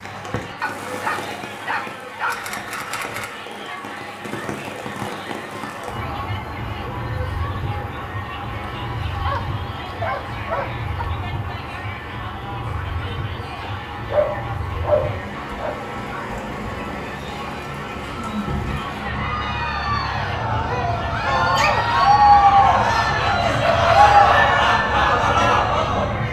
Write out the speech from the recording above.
(no speech)